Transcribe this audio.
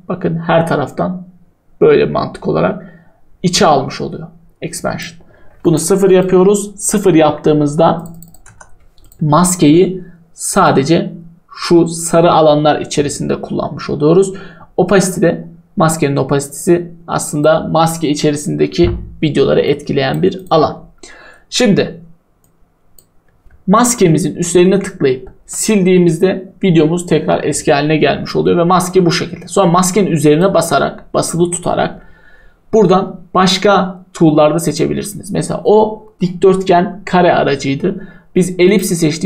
Bakın her taraftan böyle mantık olarak içe almış oluyor expansion. Bunu 0 yapıyoruz. 0 yaptığımızda maskeyi sadece şu sarı alanlar içerisinde kullanmış oluyoruz. Opacity'de maskenin opacitesi aslında maske içerisindeki videoları etkileyen bir alan. Şimdi maskemizin üzerine tıklayıp sildiğimizde videomuz tekrar eski haline gelmiş oluyor ve maske bu şekilde. Sonra maskenin üzerine basarak, basılı tutarak buradan başka tool'larda seçebilirsiniz. Mesela o dikdörtgen kare aracıydı. Biz elipsi seçtik.